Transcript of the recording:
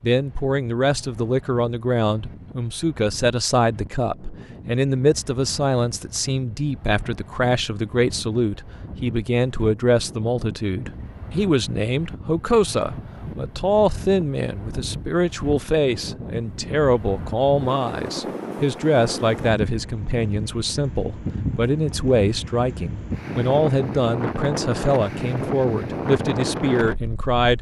Then, pouring the rest of the liquor on the ground, Umsuka set aside the cup, and in the midst of a silence that seemed deep after the crash of the great salute, he began to address the multitude. He was named Hokosa, a tall, thin man with a spiritual face and terrible, calm eyes. His dress, like that of his companions, was simple, but in its way striking. When all had done, the Prince Hafela came forward, lifted his spear, and cried,